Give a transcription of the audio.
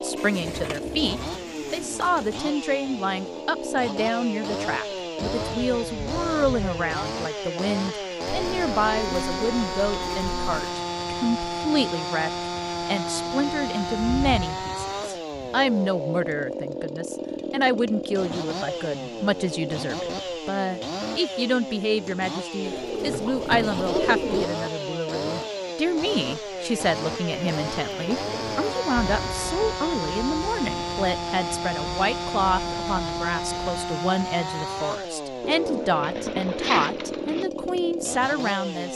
Springing to their feet, they saw the tin train lying upside down near the track, with its wheels whirling around like the wind, and nearby was a wooden goat and cart, completely wrecked and splintered into many pieces. I'm no murderer, thank goodness, and I wouldn't kill you if I could, much as you deserve it. But if you don't behave, Your Majesty, this Blue Island will have to get another Blueroo. Dear me, she said, looking at him intently. Are you wound up so early in the morning? Flit had spread a white cloth upon the grass close to one edge of the forest, and Dot and Tot and the Queen sat around this